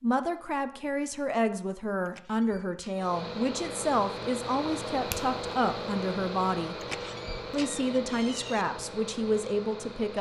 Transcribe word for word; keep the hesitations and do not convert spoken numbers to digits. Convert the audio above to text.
Mother crab carries her eggs with her under her tail, which itself is always kept tucked up under her body. We see the tiny scraps which he was able to pick up.